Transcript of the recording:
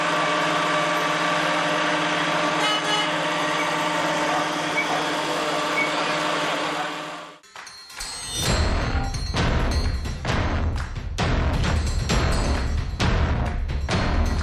(no speech)